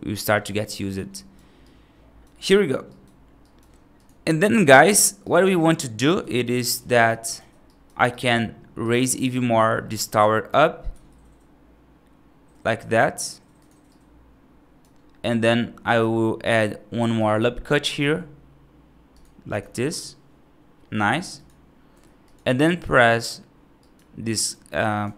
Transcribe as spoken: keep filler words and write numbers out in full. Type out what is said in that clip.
we start to get used. Here we go. And then guys, what we want to do, it is that I can raise even more this tower up like that, and then I will add one more loop cut here like this. Nice. And then press this uh,